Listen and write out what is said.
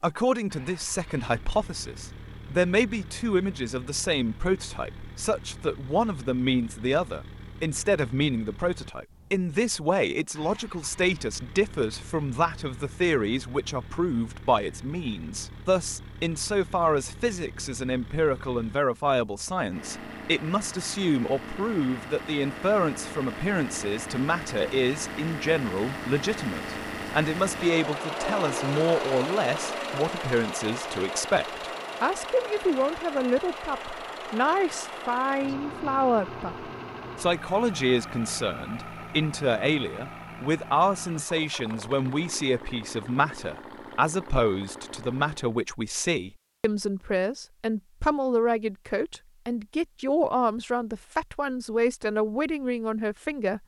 According to this second hypothesis, there may be two images of the same prototype, such that one of them means the other, instead of meaning the prototype. In this way, its logical status differs from that of the theories which are proved by its means. Thus, insofar as physics is an empirical and verifiable science, it must assume or prove that the inference from appearances to matter is, in general, legitimate, and it must be able to tell us more or less what appearances to expect. Ask him if he won't have a little cup. Nice, fine flower cup. Psychology is concerned, inter alia, with our sensations when we see a piece of matter, as opposed to the matter which we see. Hymns and prayers, and pummel the ragged coat, and get your arms round the fat one's waist and a wedding ring on her finger,